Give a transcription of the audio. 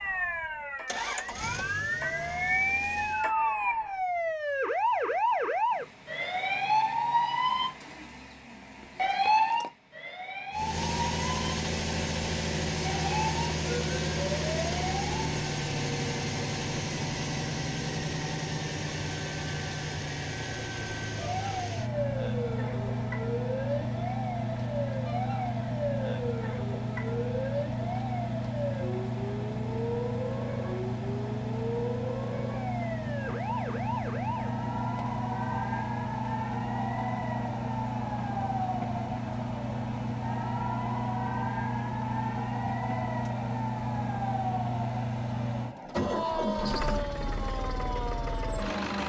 (no speech)